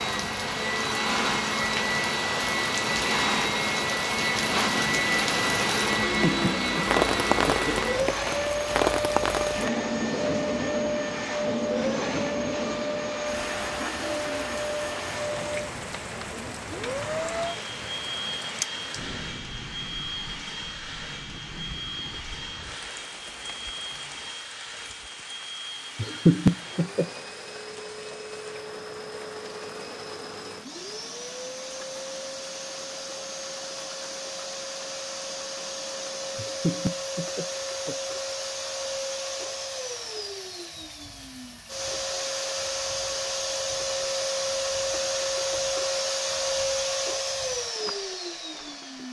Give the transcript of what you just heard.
(no speech)